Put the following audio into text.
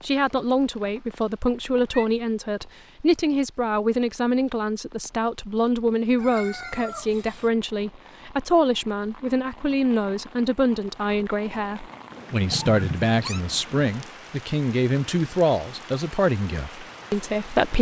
She had not long to wait before the punctual attorney entered, knitting his brow with an examining glance at the stout blonde woman who rose, curtsying deferentially, a tallish man with an aquiline nose and abundant iron-grey hair. When he started back in the spring, the king gave him 2 thralls as a parting gift. That